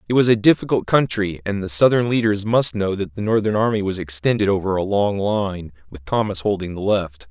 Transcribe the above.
It was a difficult country, and the Southern leaders must know that the Northern Army was extended over a long line, with Thomas holding the left.